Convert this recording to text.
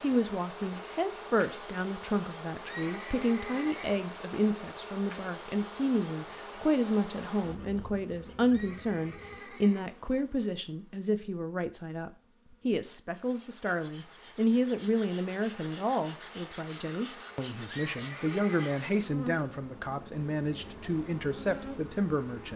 He was walking head first down the trunk of that tree, picking tiny eggs of insects from the bark, and seemingly quite as much at home and quite as unconcerned in that queer position as if he were right side up. "He is Speckles the Starling, and he isn't really an American at all," replied Jenny. Following his mission, the younger man hastened down from the copse and managed to intercept the timber merchant.